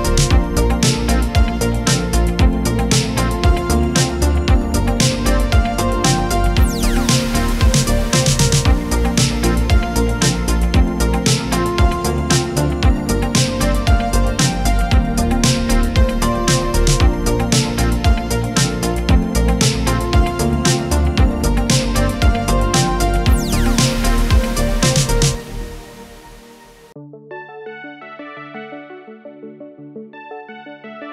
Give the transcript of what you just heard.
(no speech)